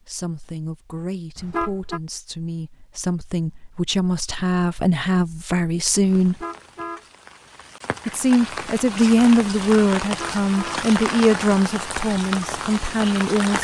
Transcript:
something of great importance to me, something which I must have and have very soon. It seemed as if the end of the world had come, and the eardrums of Tom and his companion almost